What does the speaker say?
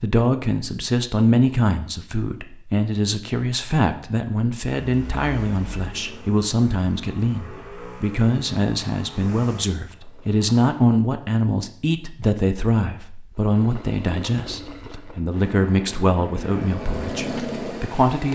The dog can subsist on many kinds of food, and it is a curious fact that when fed entirely on flesh, he will sometimes get lean, because, as has been well observed, it is not on what animals eat that they thrive, but on what they digest, and the liquor mixed well with oatmeal porridge. The quantity